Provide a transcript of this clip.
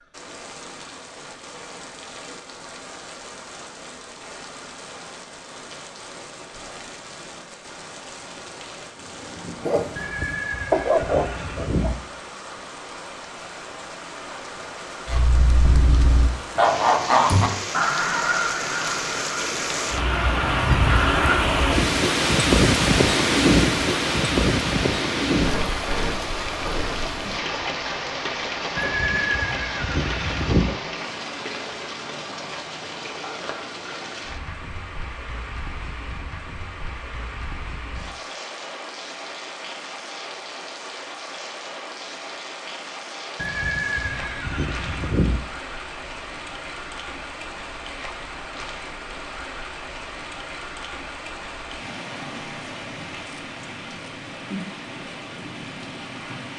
(no speech)